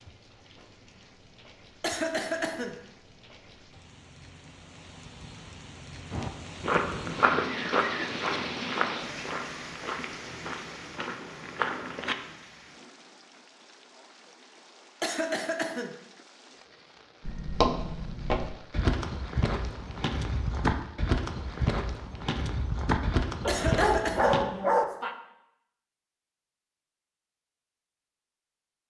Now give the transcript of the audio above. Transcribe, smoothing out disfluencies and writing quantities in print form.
(no speech)